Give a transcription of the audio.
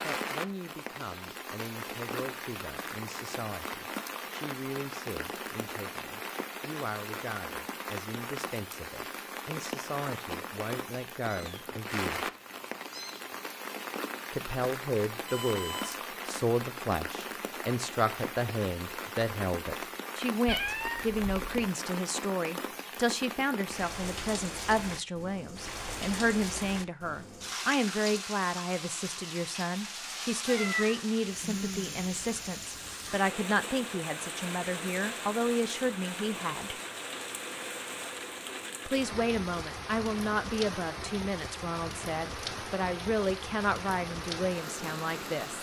But when you become an integral figure in society, she really said integrally, you are regarded as indispensable, and society won't let go of you. Capel heard the words, saw the flash, and struck at the hand that held it. She went, giving no credence to his story, till she found herself in the presence of Mr. Williams, and heard him saying to her, I am very glad I have assisted your son. He stood in great need of sympathy and assistance, but I could not think he had such a mother here, although he assured me he had. Please wait a moment. I will not be above 2 minutes, Ronald said, but I really cannot ride into Williamstown like this.